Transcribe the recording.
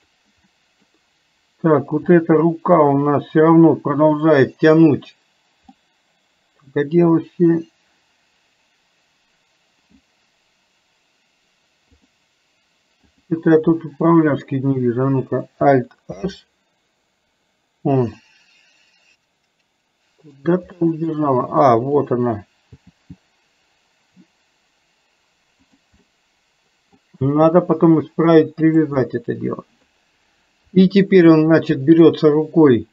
Так, вот эта рука у нас все равно продолжает тянуть крокодиловские. Это я тут управляшки не вижу. А ну-ка, Alt-H. Куда-то убежала. А, вот она. Надо потом исправить, привязать это дело. И теперь он, значит, берется рукой